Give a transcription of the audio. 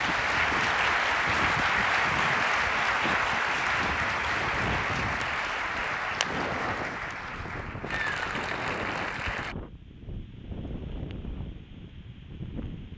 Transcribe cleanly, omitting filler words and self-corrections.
(no speech)